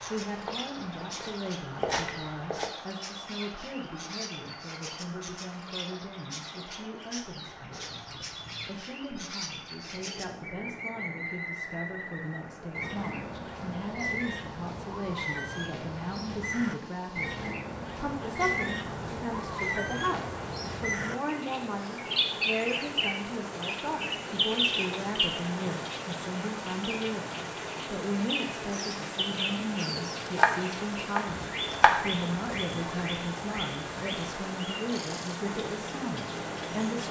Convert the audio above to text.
We had gone back to Lagos because, as the snow appeared to be heavier where the timber began further down, a few opened spaces. Ascending the height, we traced out the best line we could discover for the next day's march, and had at least the consolation to see that the mountain descended rapidly. On the second, we found the street of the house, which was more and more muddy, very prone to a slight fall. The boys drew rapidly nearer, ascending from the rear. But when we expected to see him again, it ceased entirely. He had not yet recovered his mind, but was failing to believe it as if it was summer, and the